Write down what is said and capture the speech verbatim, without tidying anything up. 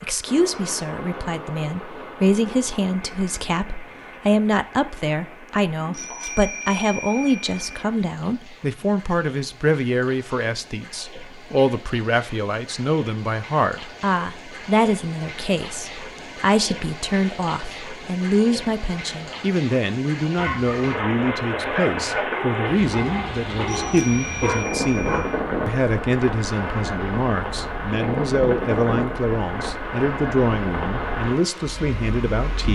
"Excuse me, sir," replied the man, raising his hand to his cap. "I am not up there, I know, but I have only just come down." They form part of his breviary for aesthetes. All the pre-Raphaelites know them by heart. "Ah, that is another case. I should be turned off and lose my pension." Even then, we do not know what really takes place, for the reason that what is hidden is not seen. Haddock ended his unpleasant remarks. Mademoiselle Eveline Clarence entered the drawing room and listlessly handed about tea